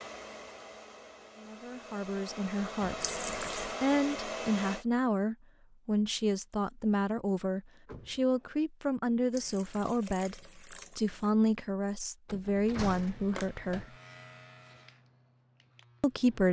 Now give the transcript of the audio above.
Never harbors in her heart, and in half an hour, when she has thought the matter over, she will creep from under the sofa or bed to fondly caress the very one who hurt her. Keepers